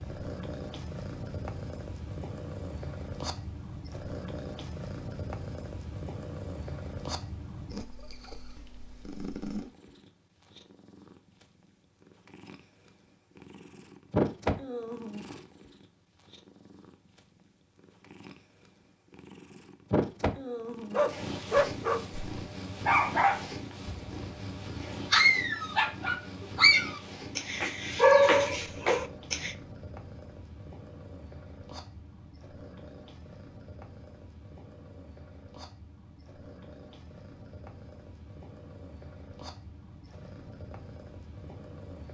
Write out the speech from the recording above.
Oh.